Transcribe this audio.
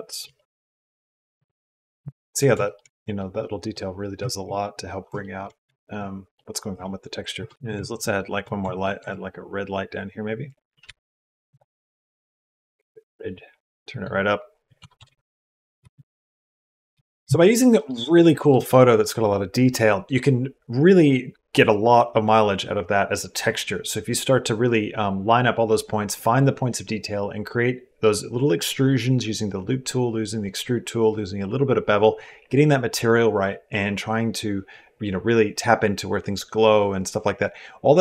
see how that, that little detail really does a lot to help bring out what's going on with the texture. Let's add like one more light, add like a red light down here maybe. Red, turn it right up. So by using the really cool photo that's got a lot of detail, you can really get a lot of mileage out of that as a texture. So if you start to really line up all those points, find the points of detail, and create those little extrusions using the loop tool, using the extrude tool, using a little bit of bevel, getting that material right, and trying to really tap into where things glow and stuff like that. All that